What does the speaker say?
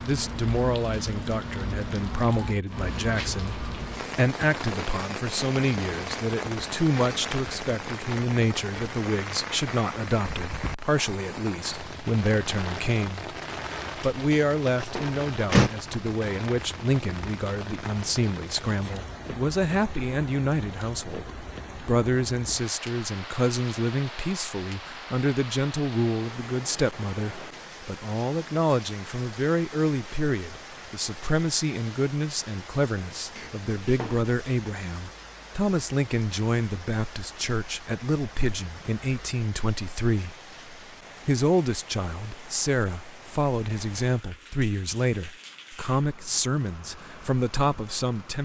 This demoralizing doctrine had been promulgated by Jackson and acted upon for so many years that it was too much to expect of human nature that the Whigs should not adopt it, partially at least, when their turn came. But we are left in no doubt as to the way in which Lincoln regarded the unseemly scramble. It was a happy and united household, brothers and sisters and cousins living peacefully under the gentle rule of the good stepmother, but all acknowledging from a very early period the supremacy in goodness and cleverness of their big brother Abraham. Thomas Lincoln joined the Baptist Church at Little Pigeon in 1823. His oldest child, Sarah, followed his example 3 years later. Comic sermons from the top of some